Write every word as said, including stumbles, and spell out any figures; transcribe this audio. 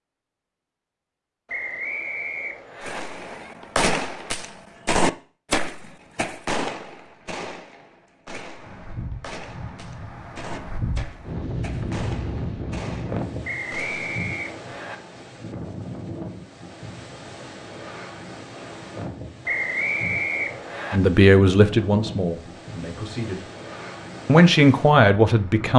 And the bier was lifted once more, and they proceeded. When she inquired what had become